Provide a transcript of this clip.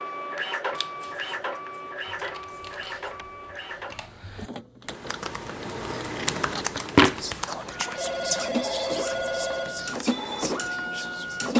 (no speech)